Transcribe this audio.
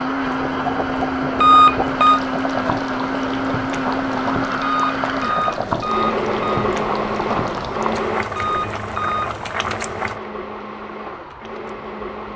(no speech)